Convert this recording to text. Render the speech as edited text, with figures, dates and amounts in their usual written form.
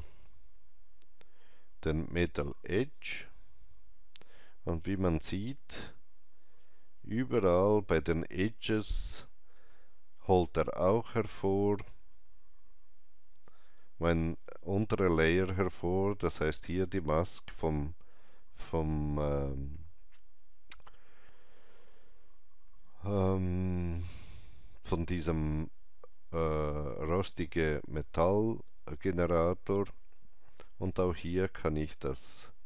den Metal Edge, und wie man sieht, überall bei den Edges holt er auch hervor, mein unterer Layer hervor, das heißt hier die Mask vom von diesem rostige Metallgenerator, und auch hier kann ich das